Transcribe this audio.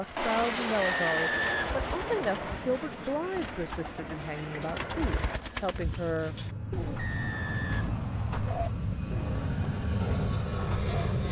Proud melancholy, but oddly enough, Gilbert Blythe persisted in hanging about too, helping her